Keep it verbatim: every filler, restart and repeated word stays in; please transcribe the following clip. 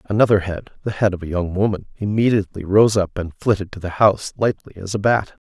Another head, the head of a young woman, immediately rose up and flitted to the house lightly as a bat.